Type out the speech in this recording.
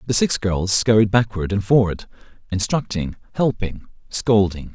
The 6 girls scurried backward and forward, instructing, helping, scolding.